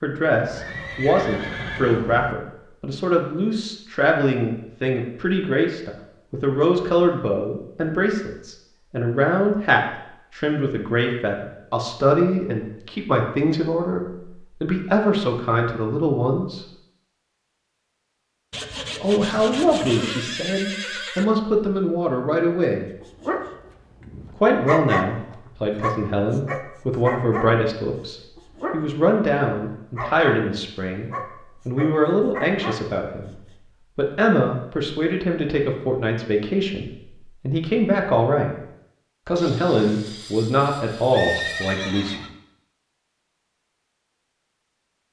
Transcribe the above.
Her dress wasn't frilled wrapper, but a sort of loose traveling thing of pretty gray stuff, with a rose-colored bow and bracelets, and a round hat trimmed with a gray feather. I'll study and keep my things in order, and be ever so kind to the little ones. Oh, how lovely, she said. I must put them in water right away. Quite well now, replied Cousin Helen, with one of her brightest looks. He was run down and tired in the spring, and we were a little anxious about him. But Emma persuaded him to take a fortnight's vacation, and he came back all right. Cousin Helen was not at all like Lucy.